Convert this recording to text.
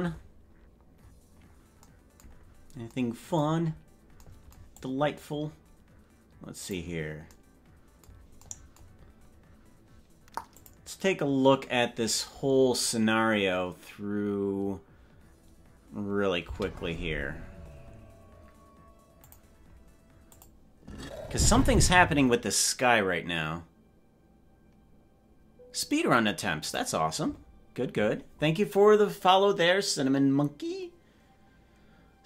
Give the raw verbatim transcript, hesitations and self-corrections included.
Anything fun? Delightful? Let's see here. Let's take a look at this whole scenario through really quickly here. Because something's happening with the sky right now. Speedrun attempts. That's awesome. Good, good. Thank you for the follow there, Cinnamon Monkey.